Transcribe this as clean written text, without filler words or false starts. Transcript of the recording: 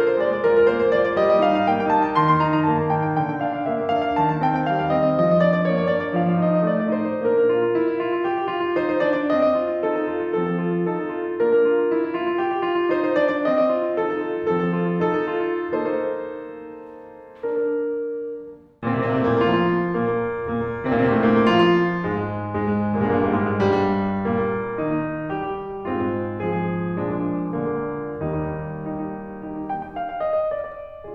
(no speech)